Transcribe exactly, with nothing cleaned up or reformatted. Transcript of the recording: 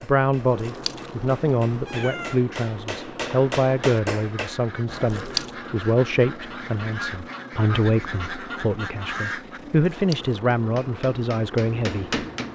brown body, with nothing on but the wet blue trousers, held by a girdle over the sunken stomach, was well shaped and handsome. Time to wake them, thought Lukashka, who had finished his ramrod and felt his eyes growing heavy.